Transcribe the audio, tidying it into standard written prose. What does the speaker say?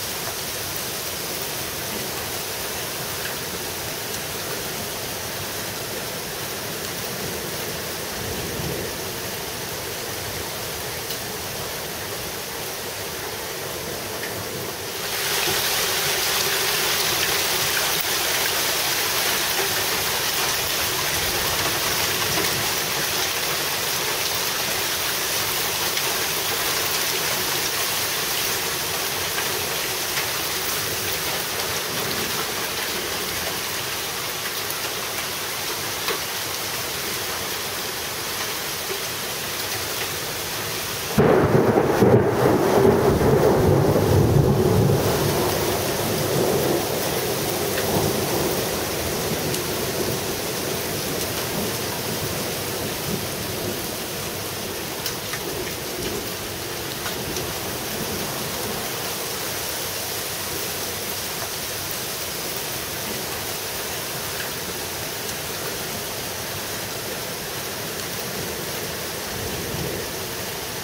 (no speech)